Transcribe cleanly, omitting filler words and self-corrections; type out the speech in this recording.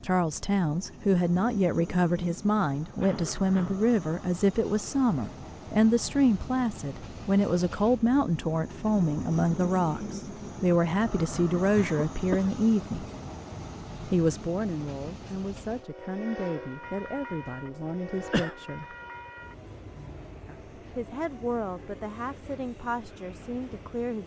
Charles Towns, who had not yet recovered his mind, went to swim in the river as if it was summer, and the stream placid, when it was a cold mountain torrent foaming among the rocks. They were happy to see Derosier appear in the evening. He was born in Lowell and was such a cunning baby that everybody wanted his picture. His head whirled, but the half-sitting posture seemed to clear his